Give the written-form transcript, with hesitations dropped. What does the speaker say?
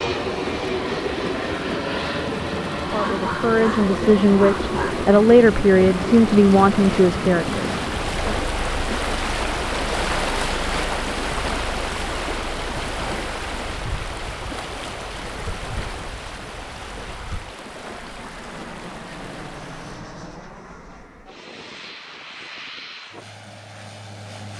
With a courage and decision which, at a later period, seemed to be wanting to his character.